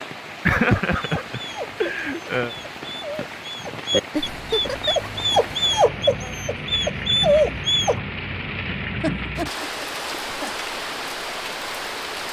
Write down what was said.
(no speech)